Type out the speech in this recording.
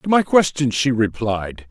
"To my question," she replied,